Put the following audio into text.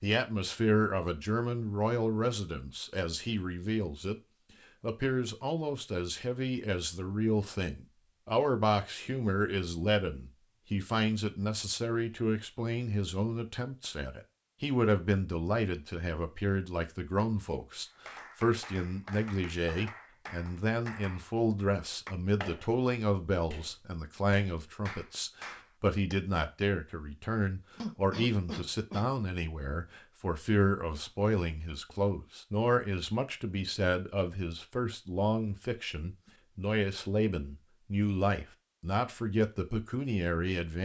The atmosphere of a German royal residence, as he reveals it, appears almost as heavy as the real thing. Auerbach's humor is leaden. He finds it necessary to explain his own attempts at it. He would have been delighted to have appeared like the grown folks, first in negligee, and then in full dress, amid the tolling of bells and the clang of trumpets. But he did not dare to return, or even to sit down anywhere, for fear of spoiling his clothes. Nor is much to be said of his first long fiction, Neues Leben, New Life. Not forget the pecuniary advantage